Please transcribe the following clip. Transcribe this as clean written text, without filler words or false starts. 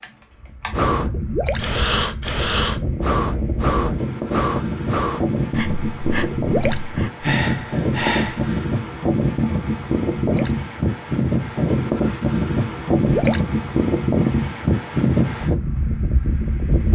(no speech)